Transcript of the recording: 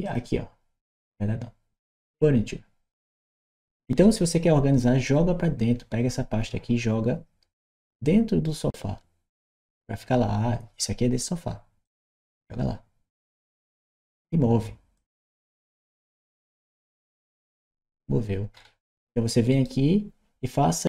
E aqui, ó. Quebradão. Furniture. Então, se você quer organizar, joga para dentro. Pega essa pasta aqui e joga dentro do sofá. Para ficar lá. Ah, isso aqui é desse sofá. Joga lá. E move. Moveu. Então, você vem aqui e faça